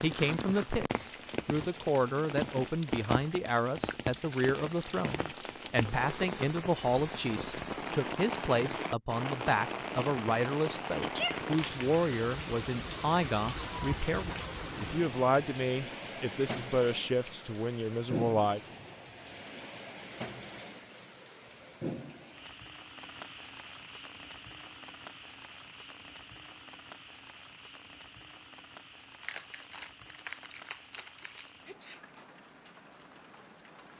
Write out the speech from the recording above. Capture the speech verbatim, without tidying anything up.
He came from the pits, through the corridor that opened behind the arras at the rear of the throne, and passing into the Hall of Chiefs took his place upon the back of a riderless thoat, whose warrior was in I Gos repair work. "If you have lied to me, if this is but a shift to win your miserable life,